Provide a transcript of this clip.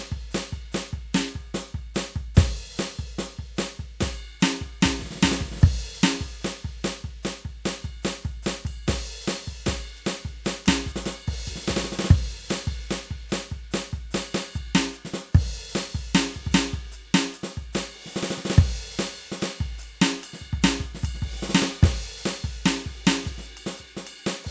(no speech)